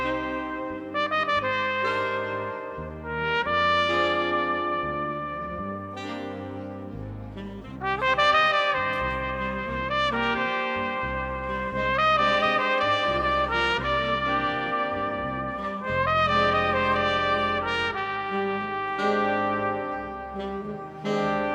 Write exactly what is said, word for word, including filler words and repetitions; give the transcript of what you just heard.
(no speech)